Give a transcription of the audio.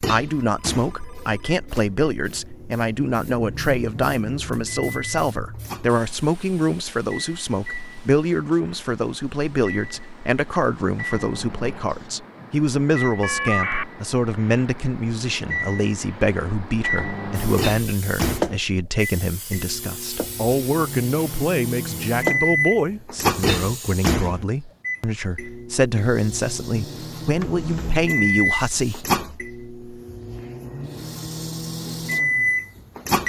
I do not smoke, I can't play billiards, and I do not know a tray of diamonds from a silver salver. There are smoking rooms for those who smoke, billiard rooms for those who play billiards, and a card room for those who play cards. He was a miserable scamp, a sort of mendicant musician, a lazy beggar who beat her, and who abandoned her as she had taken him in disgust. All work and no play makes Jack a dull boy, said Nero, grinning broadly. Furniture said to her incessantly, "When will you pay me, you hussy?"